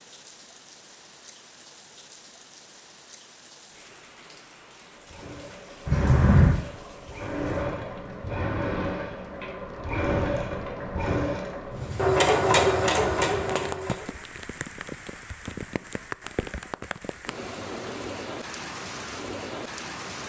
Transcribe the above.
(no speech)